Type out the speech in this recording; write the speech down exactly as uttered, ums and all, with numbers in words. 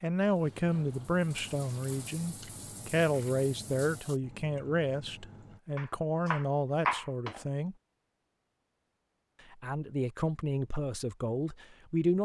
And now we come to the Brimstone region. Cattle raised there till you can't rest, and corn and all that sort of thing. And the accompanying purse of gold, we do not